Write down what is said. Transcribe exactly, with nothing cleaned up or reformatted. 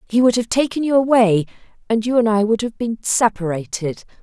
He would have taken you away, and you and I would have been separated.